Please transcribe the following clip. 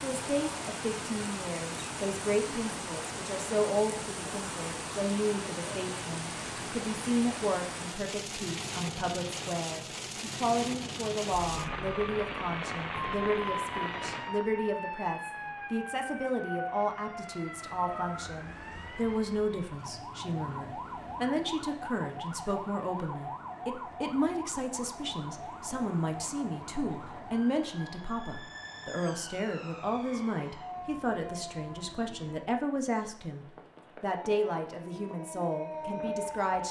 His faith of 15 years, those great principles which are so old for the simple, so new for the statesman, could be seen at work in perfect peace on the public square. Equality before the law, liberty of conscience, liberty of speech, liberty of the press, the accessibility of all aptitudes to all function. There was no difference, she murmured. And then she took courage and spoke more openly. It might excite suspicions. Someone might see me, too, and mention it to Papa. The Earl stared with all his might. He thought it the strangest question that ever was asked him. That daylight of the human soul can be described